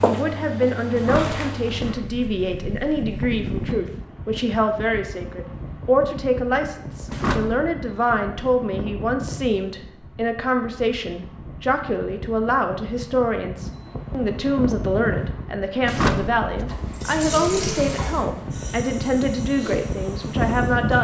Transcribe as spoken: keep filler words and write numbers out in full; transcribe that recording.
would have been under no temptation to deviate in any degree from truth, which he held very sacred, or to take a licence. A learned divine told me he once seemed, in a conversation, jocularly to allow to historians, the tombs of the learned, and the camps of the valiant, I have only stayed at home, and intended to do great things which I have not done.